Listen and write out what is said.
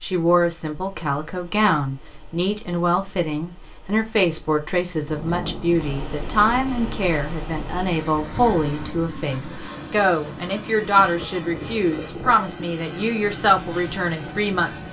She wore a simple calico gown, neat and well fitting, and her face bore traces of much beauty that time and care had been unable wholly to efface. "Go, and if your daughter should refuse, promise me that you yourself will return in 3 months."